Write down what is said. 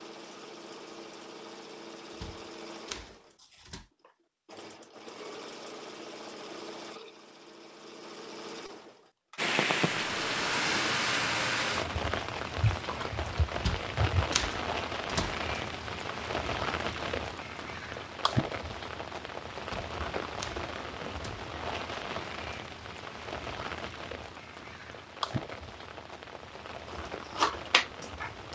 (no speech)